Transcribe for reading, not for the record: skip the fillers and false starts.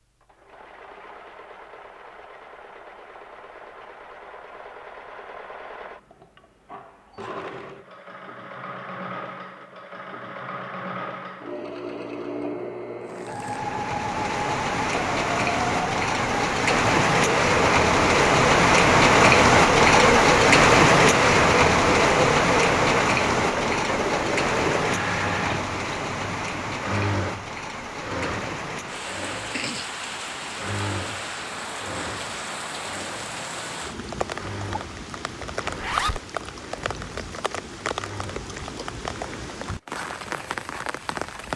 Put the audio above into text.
(no speech)